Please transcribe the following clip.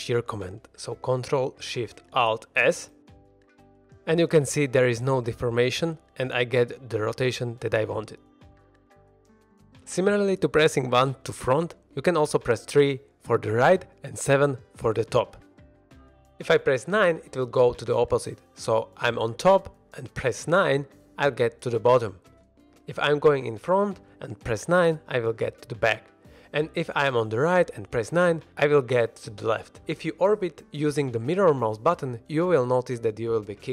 share command. So Ctrl-Shift-Alt-S, and you can see there is no deformation and I get the rotation that I wanted. Similarly to pressing 1 to front, you can also press 3 for the right and 7 for the top. If I press 9, it will go to the opposite, so I'm on top and press 9, I'll get to the bottom. If I'm going in front and press 9, I will get to the back. And if I'm on the right and press 9, I will get to the left. If you orbit using the mirror mouse button, you will notice that you will be kicked